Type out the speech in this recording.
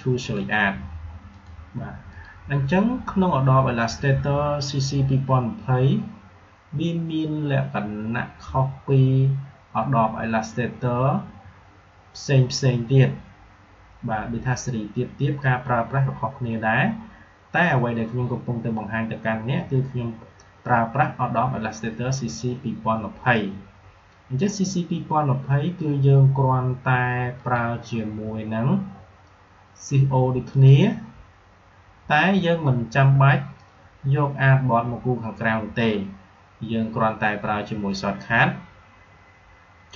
usually add anh chấm không ở đó là status CC people thấy min là cần nặng copy ở đó là status same tiền và bị thay xử tiếp ca pra học này đá ta quay để nhung cục từ bằng hai từ căn nhé từ nhung pra ở đó là status CC people thấy chất CC people thấy từ dương quan tai pra chuyển mùi nắng CO đi thưa tái dân mình chăm bách vô ad bot một cung hàng ground tề dân quan tai pra chuyển mùi sọt khát